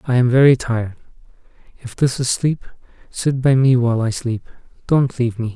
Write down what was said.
I am very tired. If this is sleep, sit by me while I sleep. Don't leave me.